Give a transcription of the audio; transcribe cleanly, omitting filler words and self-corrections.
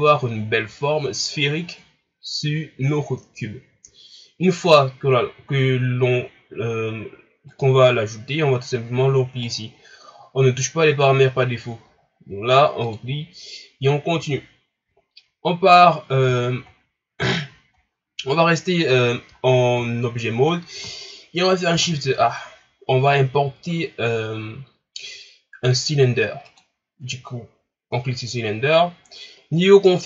avoir une belle forme sphérique sur notre cube. Une fois qu'on va l'ajouter, on va tout simplement le replier ici. On ne touche pas les paramètres par défaut. Donc là, on replie et on continue. On part, on va rester en objet mode et on va faire un Shift A. On va importer un cylinder. Du coup, on clique sur cylinder. Niveau config.